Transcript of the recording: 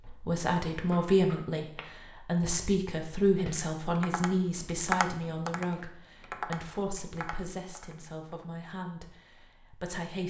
was added more vehemently, and the speaker threw himself on his knees beside me on the rug, and forcibly possessed himself of my hand. But I hastened